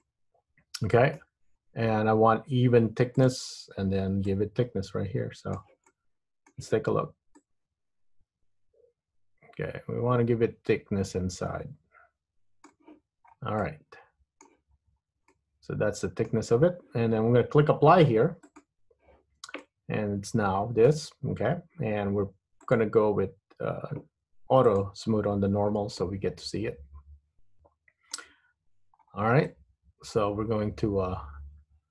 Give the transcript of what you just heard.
Okay, and I want even thickness, and then give it thickness right here. So let's take a look. Okay, we want to give it thickness inside. All right. So that's the thickness of it. And then we're going to click apply here. And it's now this, okay? And we're going to go with auto smooth on the normal so we get to see it. All right. So we're going to